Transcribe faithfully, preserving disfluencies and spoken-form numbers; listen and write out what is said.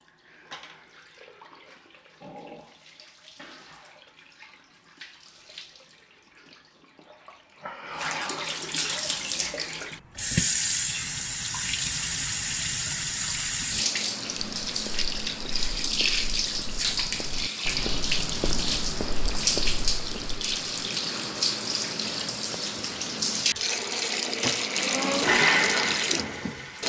Oh,